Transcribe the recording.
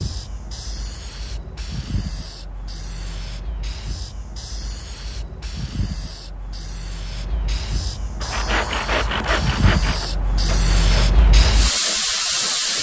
(no speech)